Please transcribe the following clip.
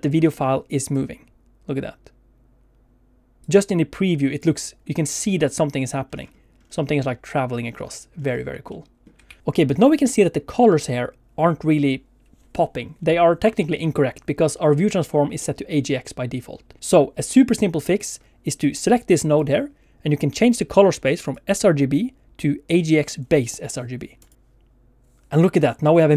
the video file is moving. Look at that. Just in the preview, it looks, you can see that something is happening. Something is like traveling across. Very, very cool. Okay, but now we can see that the colors here aren't really popping. They are technically incorrect because our view transform is set to AGX by default. So a super simple fix is to select this node here, and you can change the color space from sRGB to AGX base sRGB. And look at that, now we have a